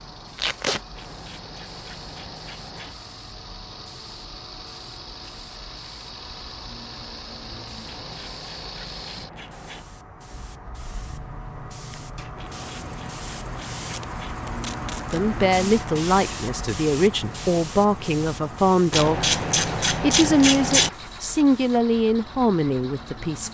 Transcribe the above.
Them bear little likeness to the original, or barking of a farm dog. It is a music singularly in harmony with the peaceful